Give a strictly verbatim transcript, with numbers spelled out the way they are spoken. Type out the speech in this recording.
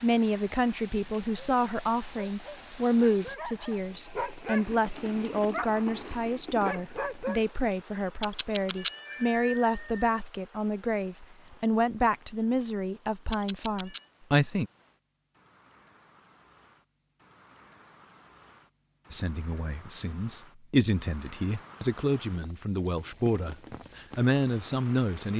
Many of the country people who saw her offering were moved to tears, and blessing the old gardener's pious daughter, they prayed for her prosperity. Mary left the basket on the grave and went back to the misery of Pine Farm. I think sending away sins is intended here. As a clergyman from the Welsh border, a man of some note and